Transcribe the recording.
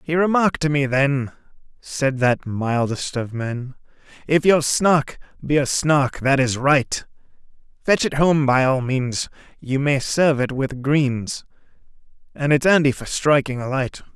He remarked to me then, said that mildest of men, if your snark be a snark, that is right. Fetch it home by all means, you may serve it with greens, and it's handy for striking a light.